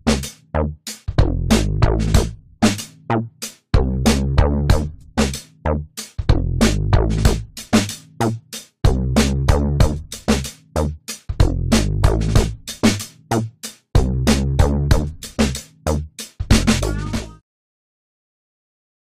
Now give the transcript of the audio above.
(no speech)